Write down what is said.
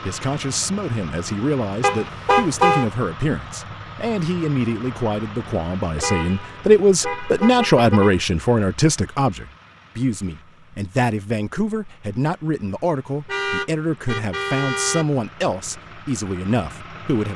His conscience smote him as he realized that he was thinking of her appearance, and he immediately quieted the qualm by saying that it was natural admiration for an artistic object. Excuse me, and that if Vancouver had not written the article, the editor could have found someone else easily enough who would have